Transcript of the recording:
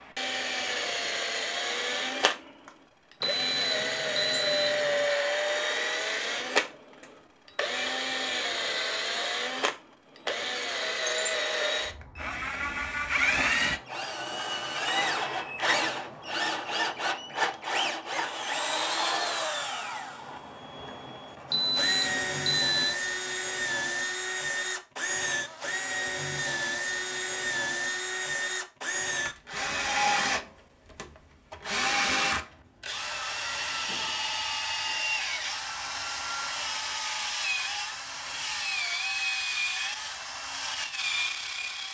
(no speech)